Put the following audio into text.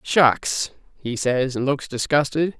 "Shucks," he says and looks disgusted.